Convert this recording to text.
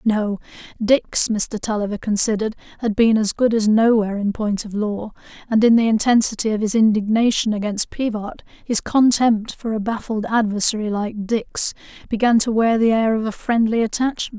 No, Dick's, Mr. Tulliver considered, had been as good as nowhere in point of law, and in the intensity of his indignation against Pivart, his contempt for a baffled adversary like Dick's began to wear the air of a friendly attachment.